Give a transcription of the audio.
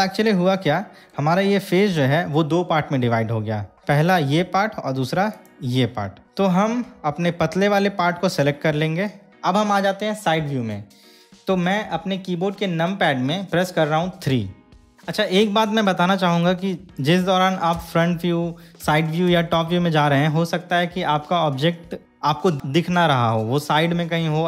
Actually हुआ क्या, हमारा ये फेज जो है वो 2 पार्ट में डिवाइड हो गया, पहला ये पार्ट और दूसरा ये पार्ट। तो हम अपने पतले वाले पार्ट को सेलेक्ट कर लेंगे। अब हम आ जाते हैं साइड व्यू में। तो मैं अपने कीबोर्ड के नम पैड में प्रेस कर रहा हूँ 3। अच्छा, एक बात मैं बताना चाहूँगा कि जिस दौरान आप फ्रंट व्यू, साइड व्यू या टॉप व्यू में जा रहे हैं, हो सकता है कि आपका ऑब्जेक्ट आपको दिख ना रहा हो, वो साइड में कहीं हो,